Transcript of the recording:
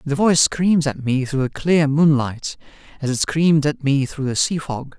The voice screams at me through a clear moonlight, as it screamed at me through the sea fog.